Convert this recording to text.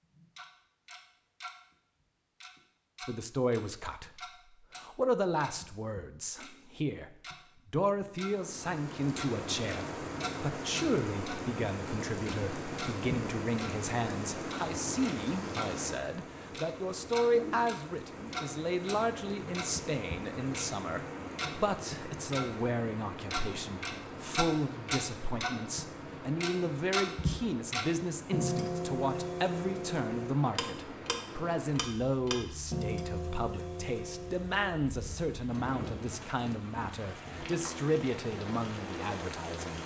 But the story was cut. What are the last words? Here. Dorothea sank into a chair. But surely, began the contributor, beginning to wring his hands. I see, I said, that your story as written is laid largely in stain in summer. But it's a wearing occupation, full of disappointments, and needing the very keenest business instinct to watch every turn of the market. Present low state of public taste demands a certain amount of this kind of matter distributed among the advertising.